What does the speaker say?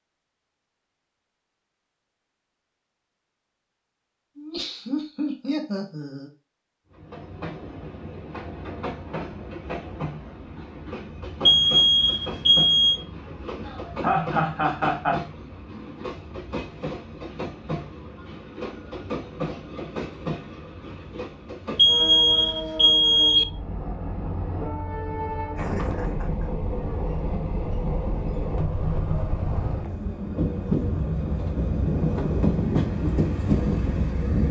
(no speech)